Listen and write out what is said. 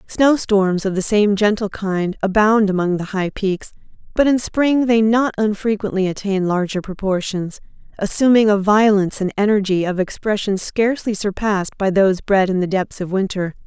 Snowstorms of the same gentle kind abound among the high peaks, but in spring they not unfrequently attain larger proportions, assuming a violence and energy of expression scarcely surpassed by those bred in the depths of winter.